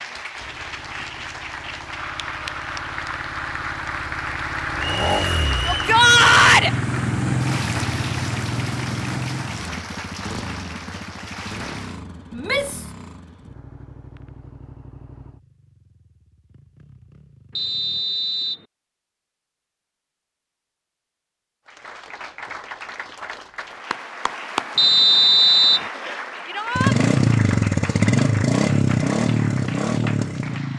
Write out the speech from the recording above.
Oh, God! Miss!